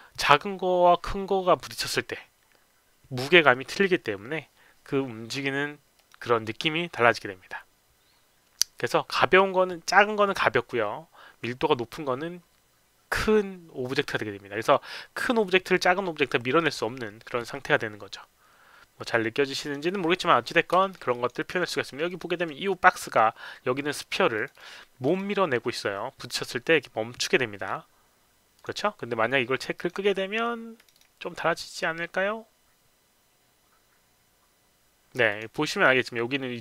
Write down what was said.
작은 거와 큰 거가 부딪혔을 때 무게감이 틀리기 때문에 그 움직이는 그런 느낌이 달라지게 됩니다. 그래서 가벼운 거는, 작은 거는 가볍고요, 밀도가 높은 거는 큰 오브젝트가 되게 됩니다. 그래서 큰 오브젝트를 작은 오브젝트가 밀어낼 수 없는 그런 상태가 되는 거죠. 뭐 잘 느껴지시는지는 모르겠지만 어찌됐건 그런 것들 표현할 수가 있습니다. 여기 보게 되면 이 박스가, 여기는 스피어를 못 밀어내고 있어요. 부딪혔을 때 멈추게 됩니다. 그렇죠? 근데 만약 이걸 체크를 끄게 되면 좀 달라지지 않을까요? 네, 보시면 알겠지만 여기는